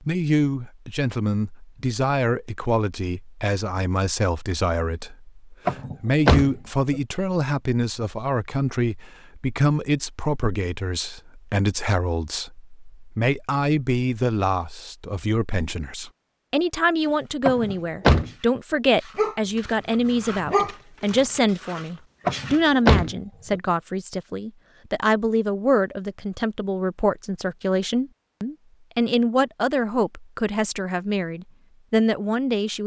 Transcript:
May you, gentlemen, desire equality as I myself desire it. May you, for the eternal happiness of our country, become its propagators and its heralds. May I be the last of your pensioners. Anytime you want to go anywhere, don't forget, as you've got enemies about, and just send for me. Do not imagine, said Godfrey stiffly, that I believe a word of the contemptible reports in circulation. And in what other hope could Hester have married than that one day she